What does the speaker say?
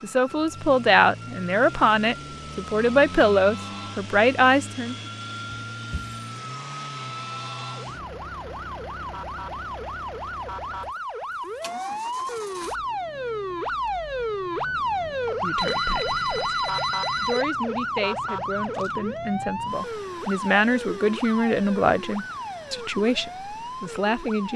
The sofa was pulled out, and there upon it, supported by pillows, her bright eyes turned. Dory's moody face had grown open and sensible, and his manners were good-humored and obliging. Situation was laughing and